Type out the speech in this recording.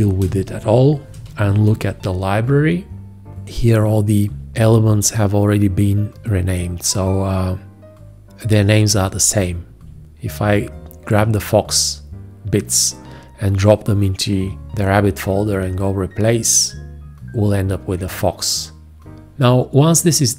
deal with it at all and look at the library. Here all the elements have already been renamed, so their names are the same. If I grab the fox bits and drop them into the rabbit folder and go replace, we'll end up with a fox. Now, once this is